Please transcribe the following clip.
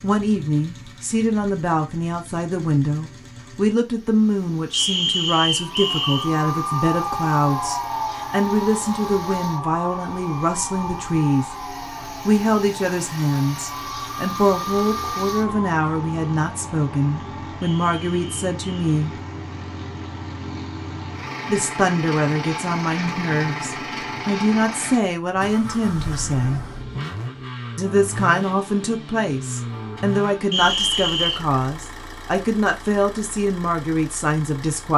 One evening, seated on the balcony outside the window, we looked at the moon, which seemed to rise with difficulty out of its bed of clouds, and we listened to the wind violently rustling the trees. We held each other's hands, and for a whole quarter of an hour we had not spoken, when Marguerite said to me, "This thunder weather gets on my nerves. I do not say what I intend to say." Of this kind often took place, and though I could not discover their cause, I could not fail to see in Marguerite signs of disquiet.